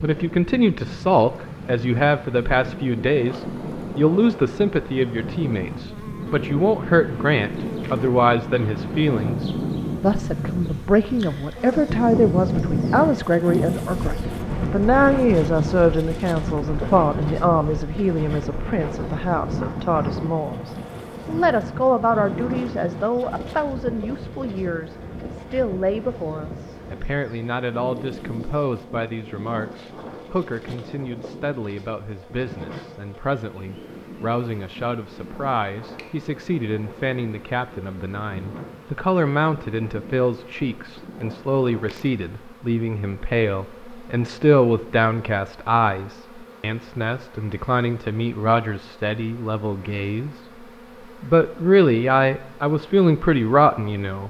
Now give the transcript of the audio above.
But if you continue to sulk, as you have for the past few days, you'll lose the sympathy of your teammates. But you won't hurt Grant, otherwise than his feelings. Thus had come the breaking of whatever tie there was between Alice Gregory and Arkwright. For 9 years I served in the councils and fought in the armies of Helium as a prince of the house of Tardis Mors. Let us go about our duties as though 1,000 useful years still lay before us. Apparently not at all discomposed by these remarks, Hooker continued steadily about his business, and presently, rousing a shout of surprise, he succeeded in fanning the captain of the 9. The color mounted into Phil's cheeks and slowly receded, leaving him pale, and still with downcast eyes, ants' nest, and declining to meet Roger's steady, level gaze. "But really, I was feeling pretty rotten, you know.